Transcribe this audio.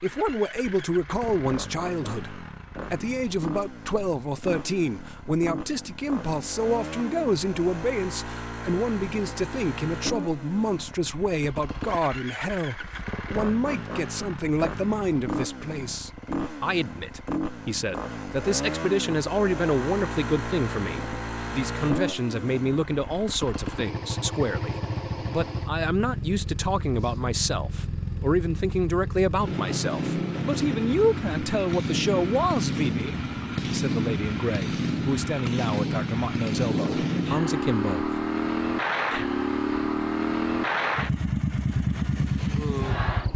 If one were able to recall one's childhood, at the age of about 12 or 13, when the artistic impulse so often goes into abeyance, and one begins to think in a troubled, monstrous way about God and hell, one might get something like the mind of this place. I admit, he said, that this expedition has already been a wonderfully good thing for me. These confessions have made me look into all sorts of things, squarely. But I'm not used to talking about myself, or even thinking directly about myself. But even you can't tell what the show was, Phoebe, said the lady in grey, who was standing now at Dr. Martineau's elbow. Arms akimbo.